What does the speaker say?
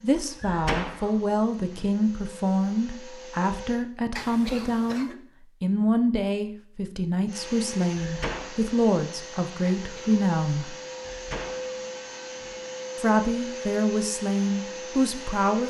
This vow full well the king performed, after at Humbledown, in one day 50 knights were slain, with lords of great renown. Frabbi there was slain, whose prowess